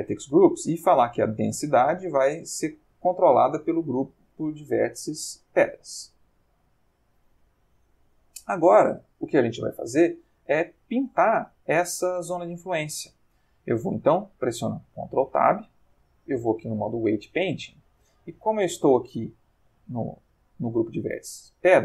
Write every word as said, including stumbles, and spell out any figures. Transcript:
vertex groups e falar que a densidade vai ser controlada pelo grupo de vértices pedras. Agora, o que a gente vai fazer é pintar essa zona de influência. Eu vou então pressionar control tab, eu vou aqui no modo Weight Painting, e como eu estou aqui no, no grupo de vértices pedra,